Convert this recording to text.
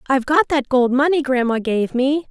I've got that gold money Grandma gave me.